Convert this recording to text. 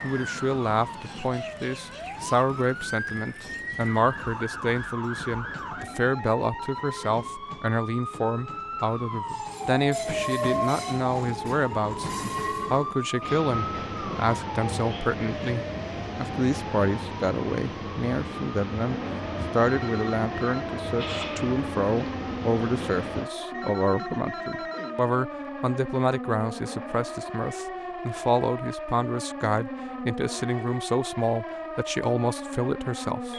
with a shrill laugh to point this sour grape sentiment and mark her disdain for Lucian, the fair Bella took herself and her lean form out of the room. Then if she did not know his whereabouts, how could she kill him? Asked Denzel pertinently. After these parties got away, Nares and Devlin started with a lantern to search to and fro over the surface of our promontory. However, on diplomatic grounds he suppressed his mirth and followed his ponderous guide into a sitting room so small that she almost filled it herself.